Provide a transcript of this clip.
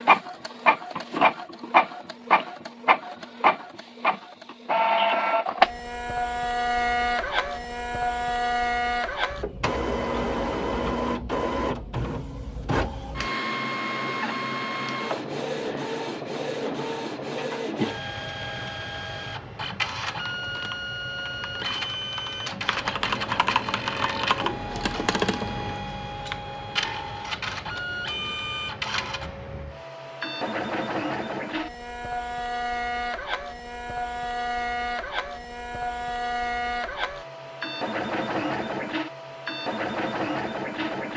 (no speech)